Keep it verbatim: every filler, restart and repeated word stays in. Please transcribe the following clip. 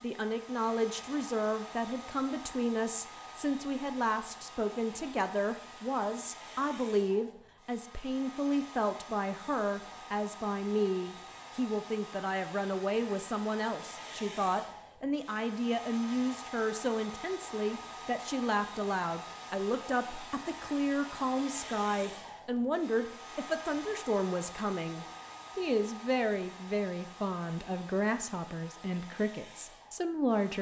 the unacknowledged reserve that had come between us since we had last spoken together was, I believe, as painfully felt by her as by me. He will think that I have run away with someone else, she thought, and the idea amused her so intensely that she laughed aloud. I looked up at the clear, calm sky and wondered if a thunderstorm was coming. He is very, very fond of grasshoppers and crickets, some larger